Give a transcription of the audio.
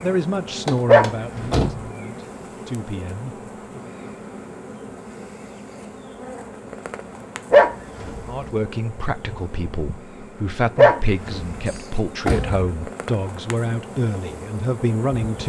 There is much snoring about at 2 p.m. Hard-working, practical people who fattened pigs and kept poultry at home. Dogs were out early and have been running